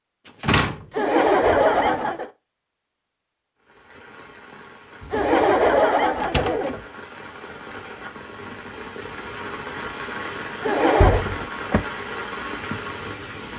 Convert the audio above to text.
(no speech)